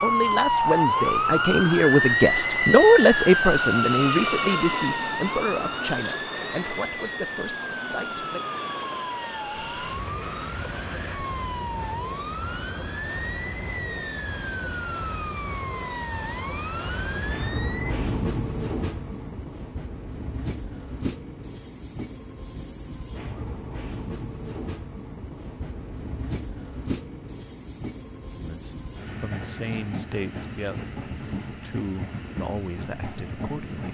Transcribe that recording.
Only last Wednesday I came here with a guest, no less a person than a recently deceased Emperor of China. And what was the first sight that... From insane state together to and always acted accordingly.